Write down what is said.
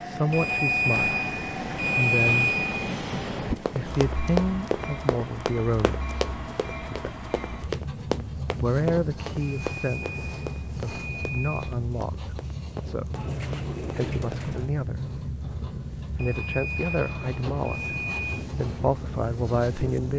Somewhat she smiled, and then, "If the opinion of mortals be erroneous," she said, "where'er the key of sense doth not unlock, so, hence we must go to the other; and if it chance the other I demolish, then falsified will thy opinion be."